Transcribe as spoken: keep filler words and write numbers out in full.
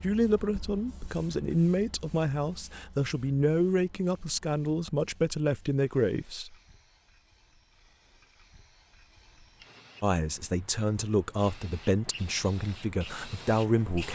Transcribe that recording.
Julie Le Breton becomes an inmate of my house, there shall be no raking up of scandals much better left in their graves. Eyes as they turned to look after the bent and shrunken figure of Dalrymple